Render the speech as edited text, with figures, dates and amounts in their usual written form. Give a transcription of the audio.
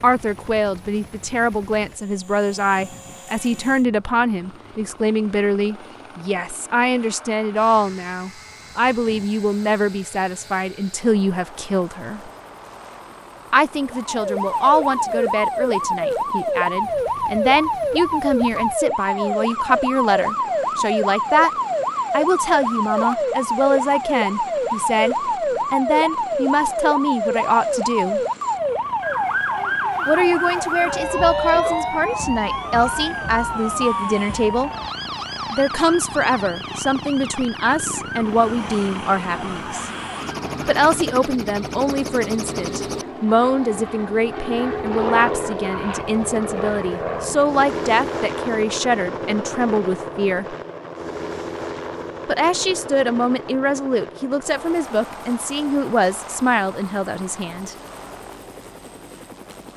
Arthur quailed beneath the terrible glance of his brother's eye as he turned it upon him, exclaiming bitterly, "Yes, I understand it all now. I believe you will never be satisfied until you have killed her." "I think the children will all want to go to bed early tonight," he added, "and then you can come here and sit by me while you copy your letter. Shall you like that?" "I will tell you, Mama, as well as I can," he said, "and then you must tell me what I ought to do." "What are you going to wear to Isabel Carlson's party tonight, Elsie?" asked Lucy at the dinner table. "There comes forever something between us and what we deem our happiness." But Elsie opened them only for an instant, moaned as if in great pain, and relapsed again into insensibility, so like death that Carrie shuddered and trembled with fear. But as she stood a moment irresolute, he looked up from his book and, seeing who it was, smiled and held out his hand.